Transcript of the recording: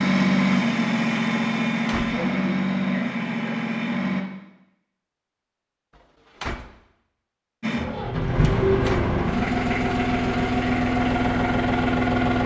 (no speech)